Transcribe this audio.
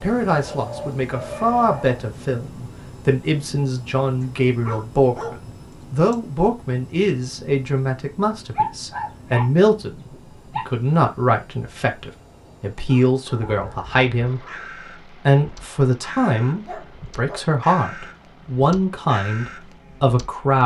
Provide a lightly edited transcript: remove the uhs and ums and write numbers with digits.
Paradise Lost would make a far better film than Ibsen's John Gabriel Borkman, though Borkman is a dramatic masterpiece, and Milton could not write an effective appeals to the girl to hide him, and for the time breaks her heart, one kind of a crowd.